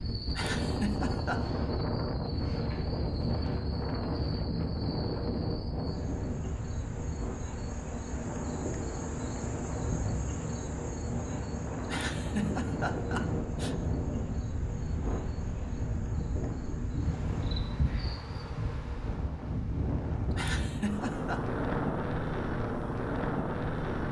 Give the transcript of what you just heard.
(no speech)